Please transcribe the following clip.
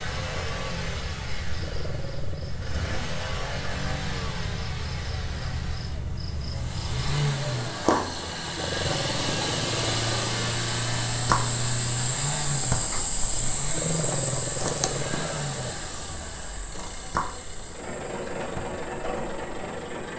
(no speech)